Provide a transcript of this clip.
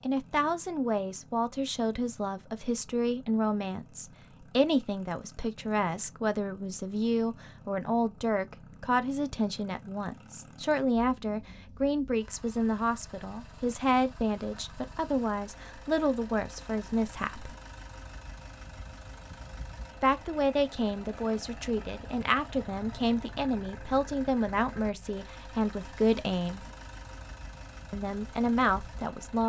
In 1,000 ways Walter showed his love of history and romance. Anything that was picturesque, whether it was a view or an old dirk, caught his attention at once. Shortly after, Green Breeks was in the hospital, his head bandaged, but otherwise little the worse for his mishap. Back the way they came the boys retreated, and after them came the enemy, pelting them without mercy and with good aim, and a mouth that was large